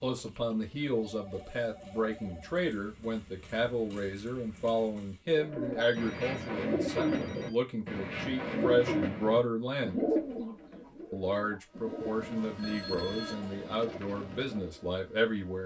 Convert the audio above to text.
Close upon the heels of the path-breaking trader went the cattle raiser, and following him the agricultural settler, looking for cheap, fresh, and broader lands. A large proportion of Negroes, and the outdoor business life everywhere.